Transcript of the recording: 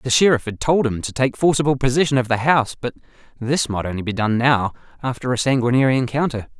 The sheriff had told him to take forcible possession of the house, but this might only be done now, after a sanguinary encounter.